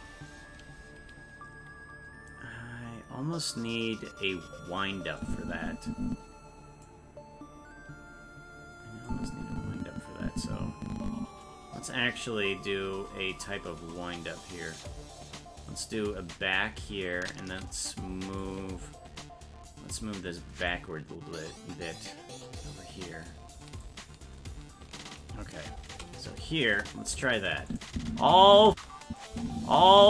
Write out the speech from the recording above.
I almost need a wind-up for that. So let's actually do a type of wind-up here. Let's do a back here, and let's move this backward a bit over here. Okay, so here, let's try that. All